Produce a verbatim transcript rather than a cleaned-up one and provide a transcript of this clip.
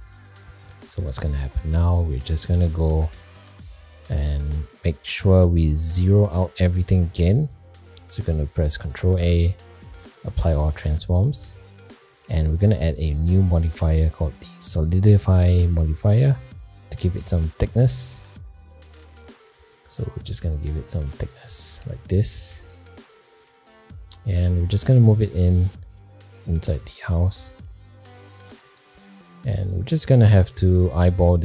So what's going to happen now, we're just going to go and make sure we zero out everything again. So we're going to press Control A, apply all transforms, and we're going to add a new modifier called the Solidify modifier to give it some thickness. So we're just going to give it some thickness like this, and we're just going to move it in inside the house, and we're just going to have to eyeball